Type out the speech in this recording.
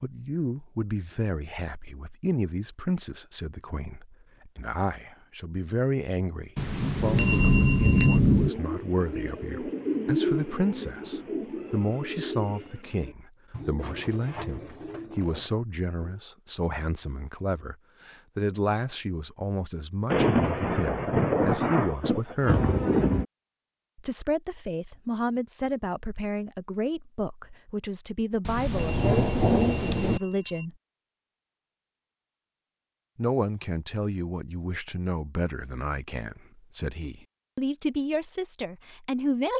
"But you would be very happy with any of these princes," said the Queen, "and I shall be very angry if you fall in love with anyone who is not worthy of you." As for the Princess, the more she saw of the King the more she liked him. He was so generous, so handsome and clever, that at last she was almost as much in love with him as he was with her. To spread the faith, Muhammad set about preparing a great book which was to be the Bible of those who believed in his religion. "No one can tell you what you wish to know better than I can," said he. "I believe to be your sister, and who very